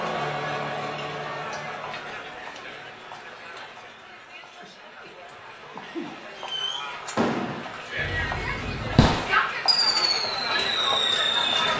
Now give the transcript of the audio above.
(no speech)